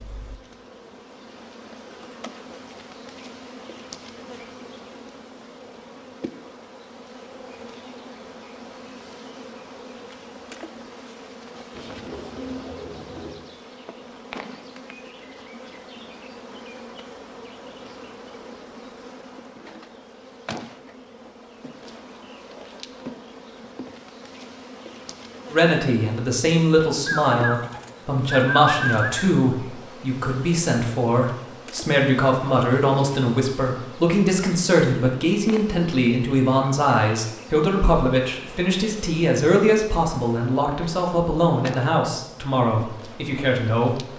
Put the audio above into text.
Renity and the same little smile. Pomchermashnya, too. You could be sent for, Smerdyakoff muttered, almost in a whisper, looking disconcerted but gazing intently into Ivan's eyes. Fyodor Pavlovitch finished his tea as early as possible and locked himself up alone in the house. Tomorrow, if you care to know,